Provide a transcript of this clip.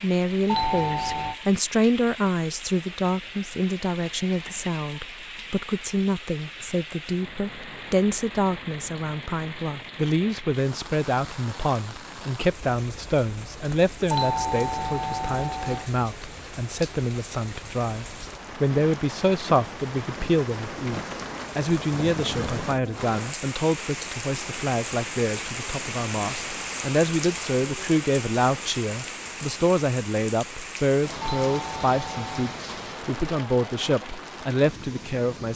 Marian paused, and strained her eyes through the darkness in the direction of the sound, but could see nothing save the deeper, denser darkness around Pine Bluff. The leaves were then spread out in the pond, and kept down with stones, and left there in that state till it was time to take them out and set them in the sun to dry, when they would be so soft that we could peel them with ease. As we drew near the ship I fired a gun, and told Fritz to hoist the flag like theirs to the top of our mast, and as we did so the crew gave a loud cheer. The stores I had laid up, furs, pearls, spice, and fruits, we put on board the ship, and left to the care of my